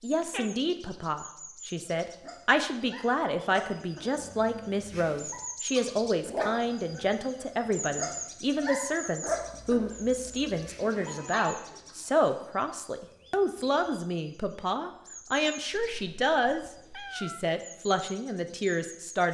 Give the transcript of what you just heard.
Yes, indeed, Papa, she said. I should be glad if I could be just like Miss Rose. She is always kind and gentle to everybody, even the servants, whom Miss Stevens orders about so crossly. Rose loves me, Papa. I am sure she does, she said, flushing, and the tears started